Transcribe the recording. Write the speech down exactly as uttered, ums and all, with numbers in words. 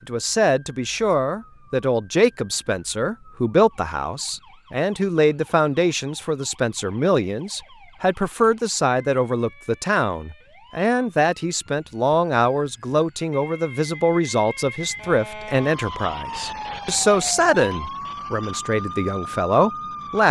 It was said, to be sure, that old Jacob Spencer, who built the house, and who laid the foundations for the Spencer millions, had preferred the side that overlooked the town, and that he spent long hours gloating over the visible results of his thrift and enterprise. "So sudden," remonstrated the young fellow.